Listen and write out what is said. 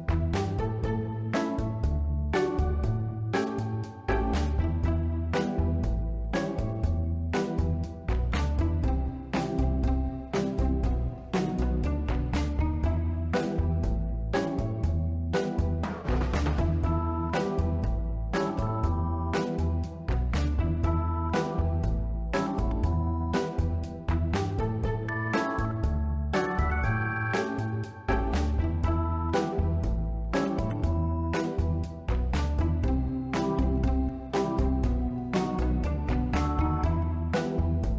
(no speech)